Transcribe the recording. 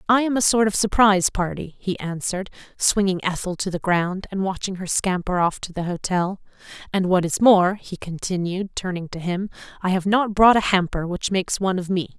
"I am a sort of surprise party," he answered, swinging Ethel to the ground and watching her scamper off to the hotel. "And what is more," he continued, turning to him, "I have not brought a hamper, which makes one of me.